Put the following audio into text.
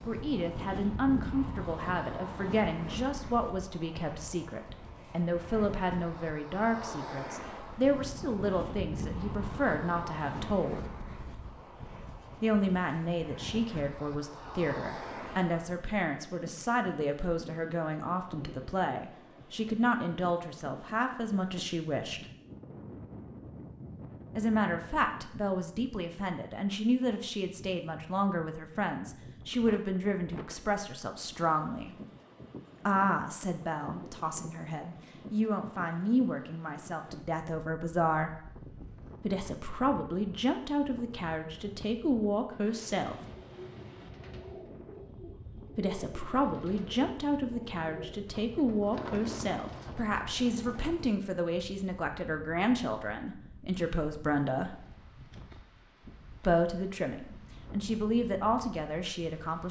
For Edith had an uncomfortable habit of forgetting just what was to be kept secret, and though Philip had no very dark secrets, there were still little things that he preferred not to have told. The only matinee that she cared for was the theatre, and as her parents were decidedly opposed to her going often to the play, she could not indulge herself half as much as she wished. As a matter of fact, Belle was deeply offended, and she knew that if she had stayed much longer with her friends, she would have been driven to express herself strongly. "Ah," said Belle, tossing her head, "you won't find me working myself to death over a bazaar." Fidessa probably jumped out of the carriage to take a walk herself. "Perhaps she's repenting for the way she's neglected her grandchildren," interposed Brenda. Bow to the trimming, and she believed that altogether she had accomplished